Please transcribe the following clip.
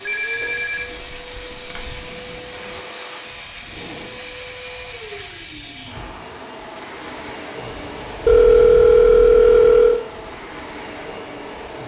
(no speech)